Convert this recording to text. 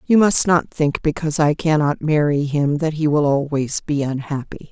You must not think because I cannot marry him that he will always be unhappy.